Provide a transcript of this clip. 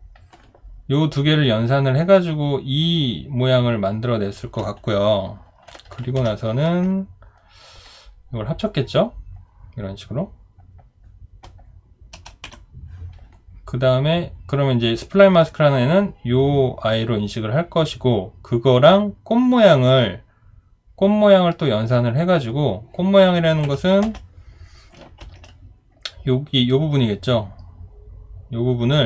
요 두 개를 연산을 해가지고 이 모양을 만들어 냈을 것 같고요. 그리고 나서는 이걸 합쳤겠죠? 이런 식으로. 그 다음에 그러면 이제 스플라인 마스크라는 애는 요 아이로 인식을 할 것이고, 그거랑 꽃 모양을 또 연산을 해가지고, 꽃 모양이라는 것은 여기 요 부분이겠죠? 요 부분을